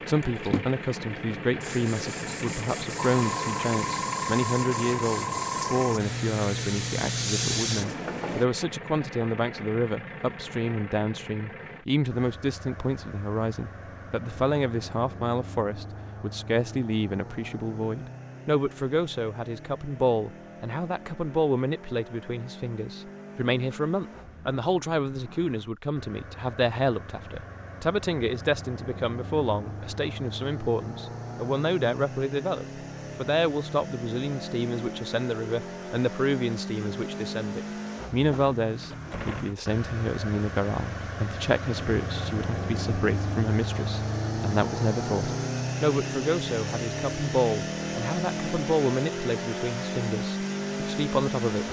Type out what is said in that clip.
Some people, unaccustomed to these great free massacres, would perhaps have groaned to see giants, many hundred years old, fall in a few hours beneath the axes of the woodmen. But there was such a quantity on the banks of the river, upstream and downstream, even to the most distant points of the horizon, that the felling of this half-mile of forest would scarcely leave an appreciable void. No, but Fragoso had his cup and ball, and how that cup and ball were manipulated between his fingers. He'd remain here for a month, and the whole tribe of the Ticunas would come to me to have their hair looked after. Tabatinga is destined to become, before long, a station of some importance, and will no doubt rapidly develop, for there will stop the Brazilian steamers which ascend the river, and the Peruvian steamers which descend it. Mina Valdez would be the same to her as Mina Garal, and to check her spirits she would have to be separated from her mistress, and that was never thought of. No, but Fragoso had his cup and ball, and how that cup and ball were manipulated between his fingers. He'd sleep on the top of it,